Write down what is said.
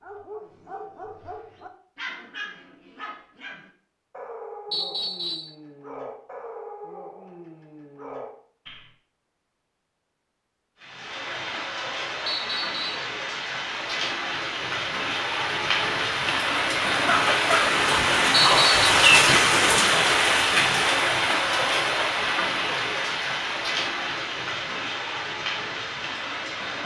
(no speech)